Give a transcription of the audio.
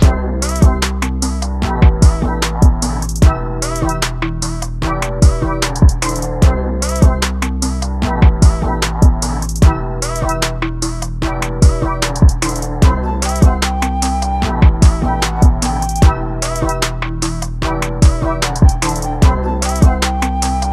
(no speech)